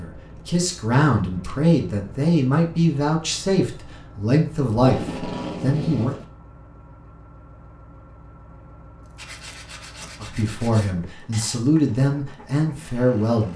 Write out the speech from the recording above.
kissed ground and prayed that they might be vouchsafed length of life. Then he looked before him and saluted them and farewelled them.